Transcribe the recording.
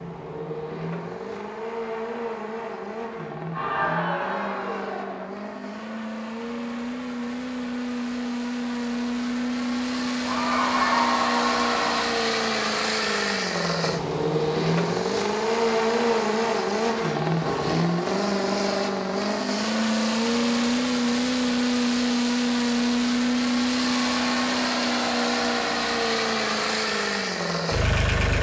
(no speech)